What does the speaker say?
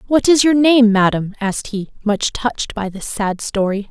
"What is your name, madam?" asked he, much touched by this sad story.